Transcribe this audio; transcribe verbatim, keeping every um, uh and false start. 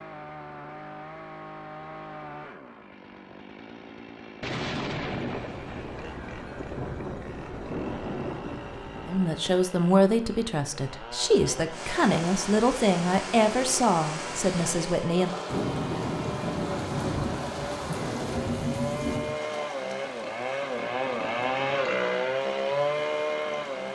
And that shows them worthy to be trusted. She's the cunningest little thing I ever saw, said Missus Whitney.